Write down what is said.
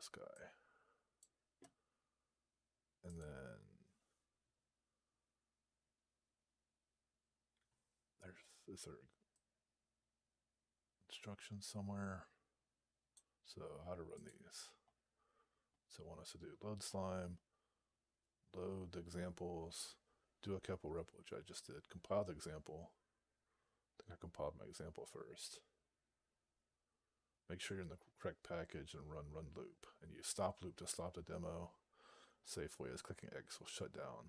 this guy. And then is there instructions somewhere? So how to run these. So I want us to do load slime, load the examples, do a couple rep, which I just did, compile the example. I think I compiled my example first. Make sure you're in the correct package and run loop. And use stop loop to stop the demo. Safe way is clicking X will shut down